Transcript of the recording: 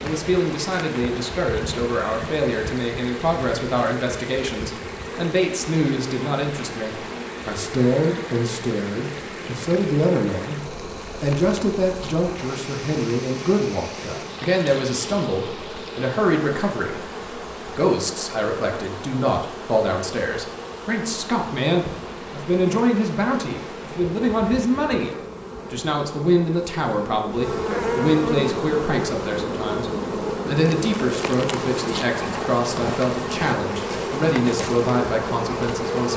was feeling decidedly discouraged over our failure to make any progress with our investigations, and Bates' news did not interest me. I stared and stared, and so did the other man, and just at that juncture Sir Henry and Good walked up. Again there was a stumble, and a hurried recovery. Ghosts, I reflected, do not fall downstairs. Great Scott, man! I've been enjoying his bounty. I've been living on his money. Just now it's the wind in the tower, probably. The wind plays queer pranks up there sometimes. And in the deeper stroke with which the X was crossed, I felt a challenge, a readiness to abide by consequences once